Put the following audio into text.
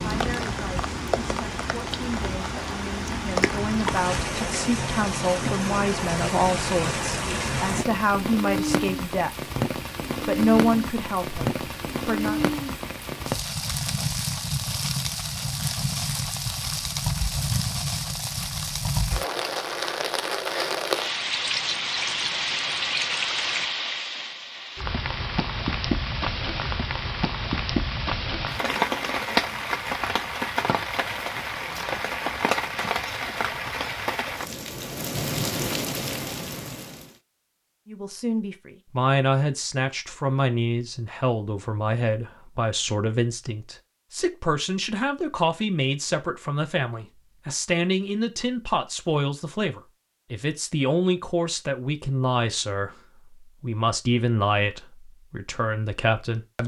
To seek counsel from wise men of all sorts, as to how he might escape death. But no one could help him, for none. You will soon be free. Mine I had snatched from my knees and held over my head by a sort of instinct. Sick persons should have their coffee made separate from the family, as standing in the tin pot spoils the flavor. If it's the only course that we can lie, sir, we must even lie it, returned the captain.